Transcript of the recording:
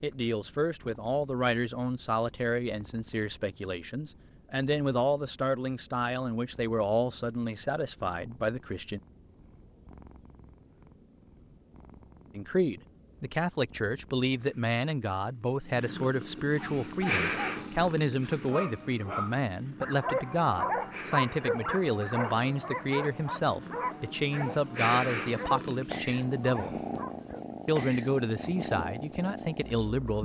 It deals first with all the writer's own solitary and sincere speculations, and then with all the startling style in which they were all suddenly satisfied by the Christian creed. The Catholic Church believed that man and God both had a sort of spiritual freedom. Calvinism took away the freedom from man, but left it to God. Scientific materialism binds the Creator himself. It chains up God as the apocalypse chained the devil. Children to go to the seaside, you cannot think it illiberal